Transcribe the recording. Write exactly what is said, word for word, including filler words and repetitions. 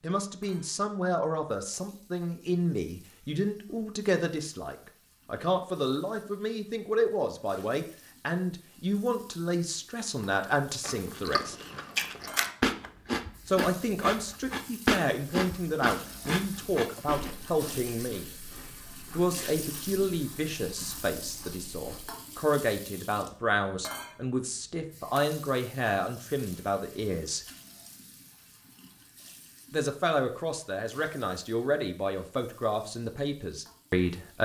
There must have been somewhere or other something in me you didn't altogether dislike. I can't for the life of me think what it was, by the way, and you want to lay stress on that and to sink the rest. So I think I'm strictly fair in pointing that out when you talk about helping me. It was a peculiarly vicious face that he saw, corrugated about the brows, and with stiff iron-grey hair untrimmed about the ears. There's a fellow across there has recognised you already by your photographs in the papers. Read.